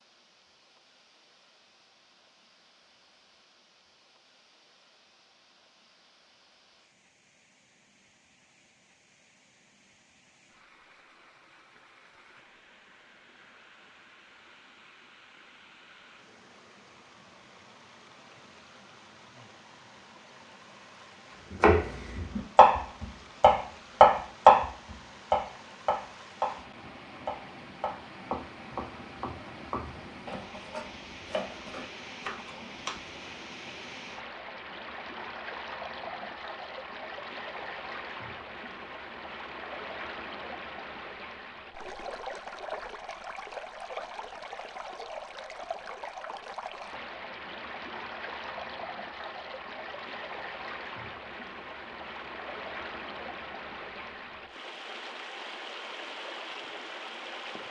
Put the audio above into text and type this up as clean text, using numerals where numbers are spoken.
(no speech)